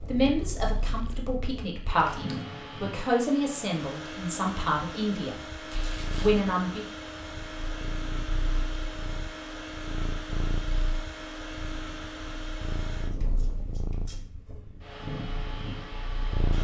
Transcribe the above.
The members of a comfortable picnic party were cosily assembled in some part of India when an